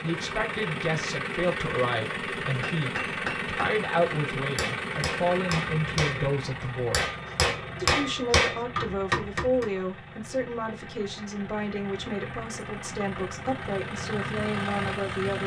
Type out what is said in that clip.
The expected guests had failed to arrive, and he, tired out with waiting, had fallen into a doze at the board. Execution of the octavo for the folio, and certain modifications in binding which made it possible to stand books upright instead of laying one above the other